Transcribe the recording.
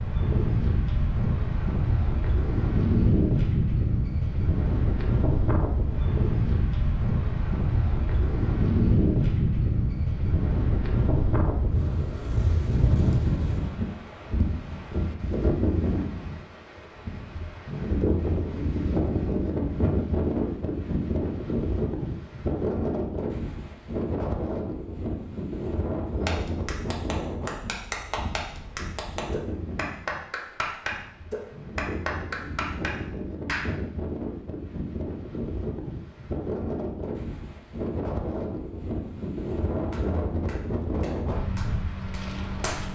(no speech)